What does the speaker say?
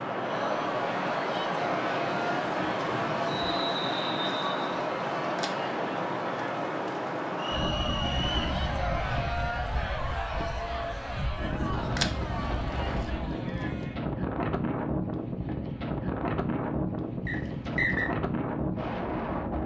(no speech)